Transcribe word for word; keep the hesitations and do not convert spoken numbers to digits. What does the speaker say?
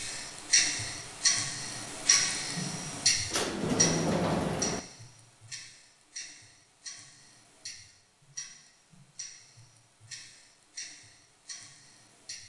(no speech)